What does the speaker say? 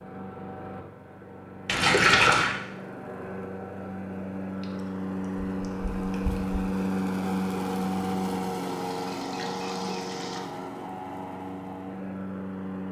(no speech)